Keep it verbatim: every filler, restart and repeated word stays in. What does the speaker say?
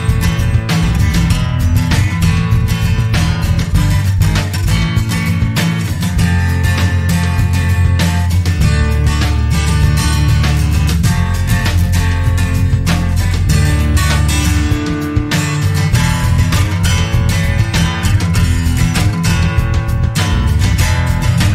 (no speech)